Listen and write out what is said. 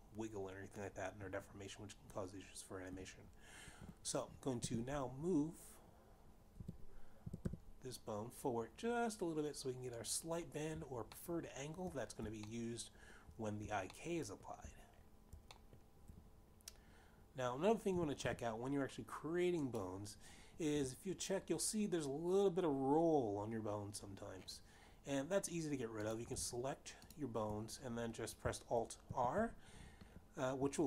wiggle or anything like that, nor deformation, which can cause issues for animation. So I'm going to now move this bone forward just a little bit so we can get our slight bend or preferred angle that's going to be used when the IK is applied. Now, another thing you want to check out when you're actually creating bones is if you check, you'll see there's a little bit of roll on your bone sometimes. And that's easy to get rid of. You can select your bones and then just press Alt-R, which will